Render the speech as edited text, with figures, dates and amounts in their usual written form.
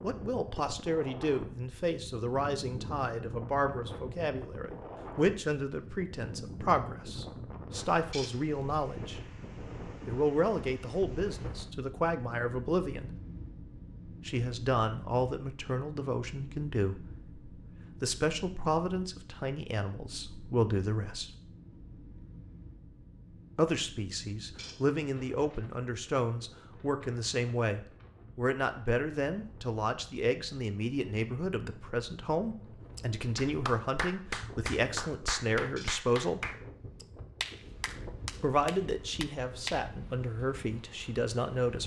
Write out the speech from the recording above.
What will posterity do in face of the rising tide of a barbarous vocabulary, which, under the pretense of progress, stifles real knowledge? It will relegate the whole business to the quagmire of oblivion. She has done all that maternal devotion can do. The special providence of tiny animals will do the rest. Other species, living in the open under stones, work in the same way. Were it not better, then, to lodge the eggs in the immediate neighborhood of the present home, and to continue her hunting with the excellent snare at her disposal? Provided that she have satin under her feet, she does not notice